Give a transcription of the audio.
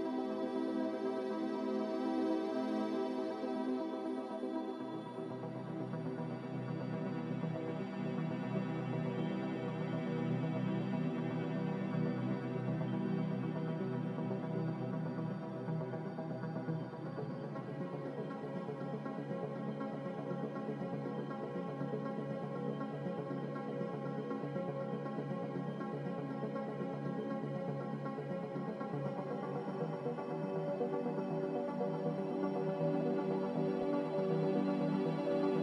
(no speech)